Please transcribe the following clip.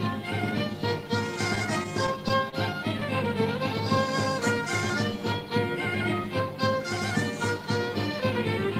(no speech)